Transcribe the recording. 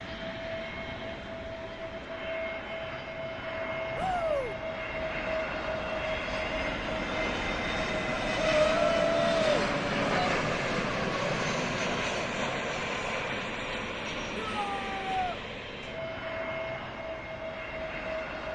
(no speech)